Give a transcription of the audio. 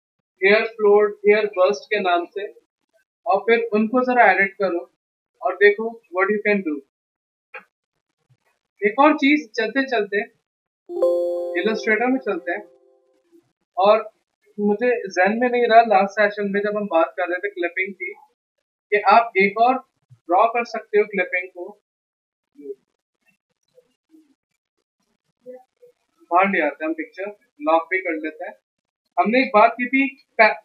Hair float, hair burst के नाम से, और फिर उनको जरा एडिट करो और देखो व्हाट यू कैन डू। एक और चीज, चलते चलते इलस्ट्रेटर में चलते हैं, और मुझे ज़हन में नहीं रहा लास्ट सेशन में जब हम बात कर रहे थे क्लिपिंग की, कि आप एक और ड्रॉ कर सकते हो क्लिपिंग को। बाहर ले आते हैं हम पिक्चर, लॉक भी कर लेते हैं। हमने एक बात की थी